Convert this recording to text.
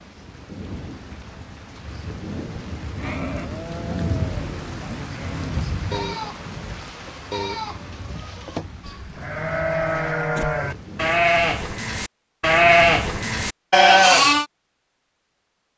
(no speech)